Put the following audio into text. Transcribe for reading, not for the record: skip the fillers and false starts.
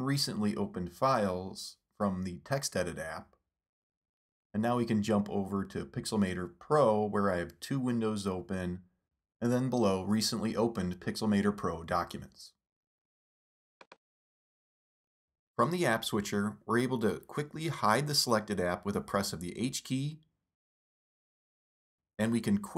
recently opened files from the TextEdit app. And now we can jump over to Pixelmator Pro, where I have 2 windows open, and then below recently opened Pixelmator Pro documents. From the app switcher, we're able to quickly hide the selected app with a press of the H key, and we can